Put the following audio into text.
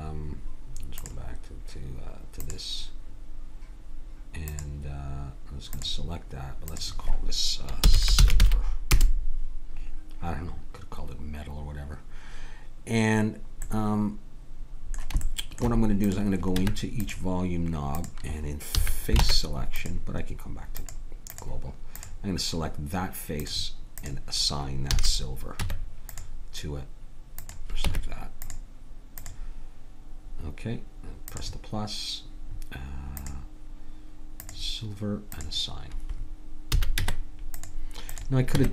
Let's go back to this, and I'm just going to select that, but let's call this silver. I don't know, could have called it metal or whatever. And what I'm going to do is I'm going to go into each volume knob, and in face selection, but I can come back to global, I'm going to select that face and assign that silver to it, just like that. Okay, press the plus, silver, and assign. Now I could have